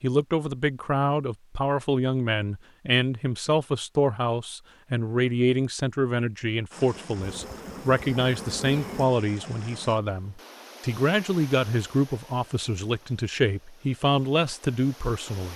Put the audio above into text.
He looked over the big crowd of powerful young men, and, himself a storehouse and radiating center of energy and forcefulness, recognized the same qualities when he saw them. As he gradually got his group of officers licked into shape, he found less to do personally.